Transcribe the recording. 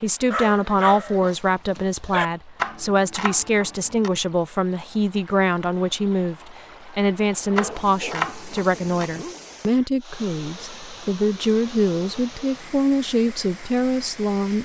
He stooped down upon all fours, wrapped up in his plaid, so as to be scarce distinguishable from the heathy ground on which he moved, and advanced in this posture to reconnoiter. Romantic codes, the verdure hills would take formal shapes of terrace, lawn,